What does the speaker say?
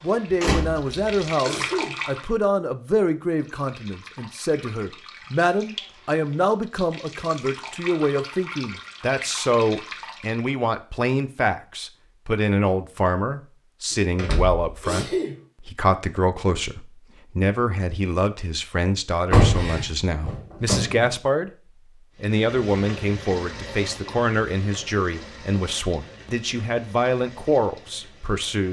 One day when I was at her house, I put on a very grave countenance and said to her, "Madam, I am now become a convert to your way of thinking." That's so, and we want plain facts. Put in an old farmer, sitting well up front. He caught the girl closer. Never had he loved his friend's daughter so much as now. Mrs. Gaspard and the other woman came forward to face the coroner and his jury and was sworn. That you had violent quarrels, pursued